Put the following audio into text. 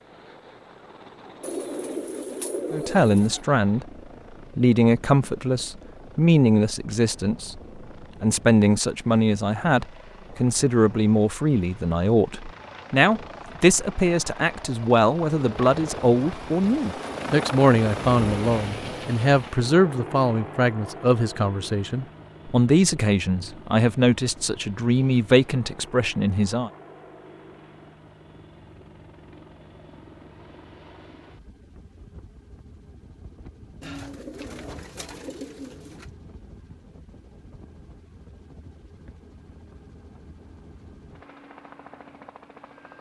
Hotel in the Strand, leading a comfortless, meaningless existence, and spending such money as I had, considerably more freely than I ought. Now, this appears to act as well whether the blood is old or new. Next morning I found him alone, and have preserved the following fragments of his conversation. On these occasions, I have noticed such a dreamy, vacant expression in his eye.